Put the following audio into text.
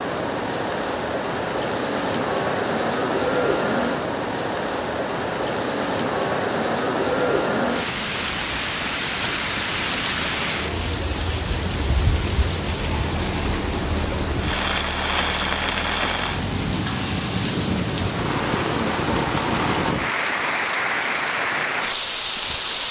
(no speech)